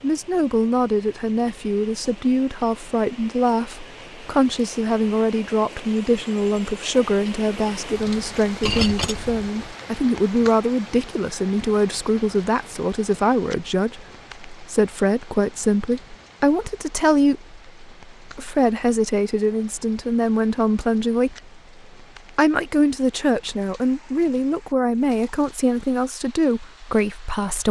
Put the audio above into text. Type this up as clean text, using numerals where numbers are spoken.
Miss Noble nodded at her nephew with a subdued, half-frightened laugh, conscious of having already dropped an additional lump of sugar into her basket on the strength of the new preferment. "I think it would be rather ridiculous in me to urge scruples of that sort as if I were a judge," said Fred quite simply. "I wanted to tell you—" Fred hesitated an instant and then went on plungingly. "I might go into the church now, and really, look where I may, I can't see anything else to do." "Grief past